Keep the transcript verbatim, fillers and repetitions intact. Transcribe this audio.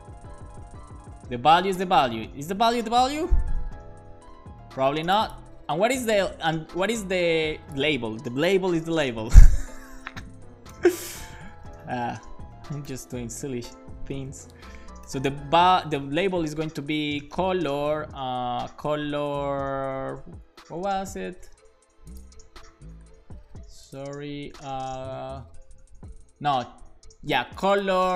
The value is the value. Is the value the value? Probably not. And what is the and what is the label? The label is the label. uh, I'm just doing silly things. So the ba the label is going to be color. Uh, color. What was it? Sorry. Uh, no. Yeah, color.